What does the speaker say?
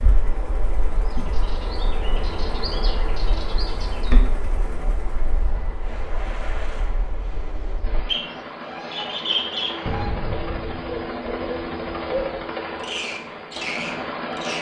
(no speech)